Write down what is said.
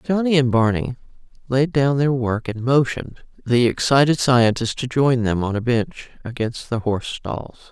Johnny and Barney laid down their work and motioned the excited scientist to join them on a bench against the horse stalls.